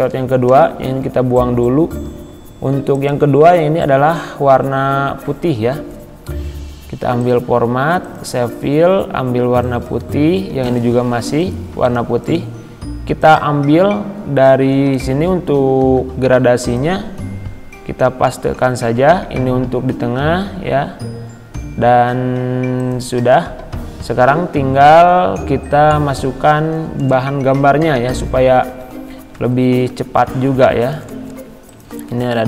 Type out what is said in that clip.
Yang kedua ini kita buang dulu. Untuk yang kedua ini adalah warna putih ya. Kita ambil format, save file, ambil warna putih, yang ini juga masih warna putih. Kita ambil dari sini untuk gradasinya, kita pastekan saja ini untuk di tengah ya. Dan sudah. Sekarang tinggal kita masukkan bahan gambarnya ya supaya lebih cepat juga ya. Ini ada